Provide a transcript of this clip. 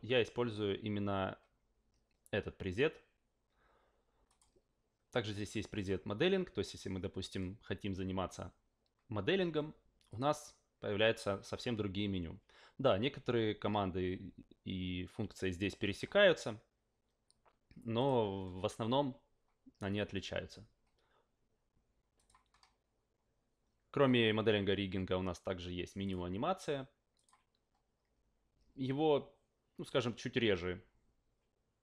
я использую именно этот презет. Также здесь есть презет моделинг, то есть если мы, допустим, хотим заниматься моделингом, у нас появляются совсем другие меню. Да, некоторые команды и функции здесь пересекаются, но в основном они отличаются. Кроме моделинга риггинга у нас также есть меню анимация. Его, ну, скажем, чуть реже